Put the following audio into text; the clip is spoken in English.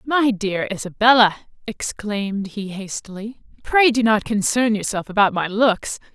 "My dear Isabella," exclaimed he hastily, "pray do not concern yourself about my looks.